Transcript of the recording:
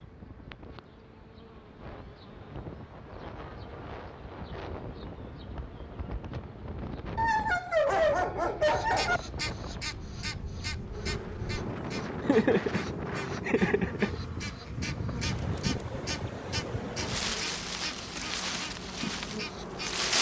(no speech)